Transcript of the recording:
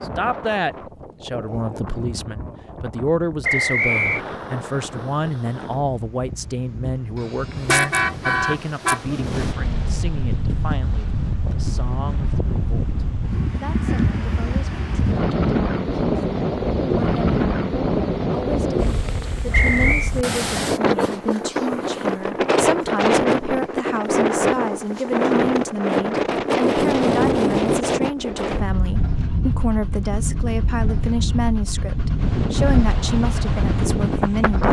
"Stop that!" shouted one of the policemen, but the order was disobeyed, and first one and then all the white-stained men who were working there had taken up the beating refrain, singing it defiantly, the song of the revolt. That song the always always declared the tremendous labors of the maid had been too much for her. Sometimes he would appear at the house in disguise and give a new name to the maid, and appear in the dining room as a stranger to the family. In the corner of the desk lay a pile of finished manuscript, showing that she must have been at this work for many days.